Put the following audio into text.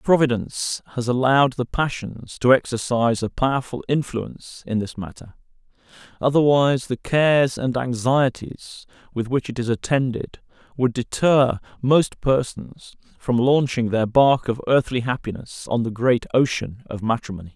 Providence has allowed the passions to exercise a powerful influence in this matter. Otherwise, the cares and anxieties with which it is attended would deter most persons from launching their bark of earthly happiness on the great ocean of matrimony.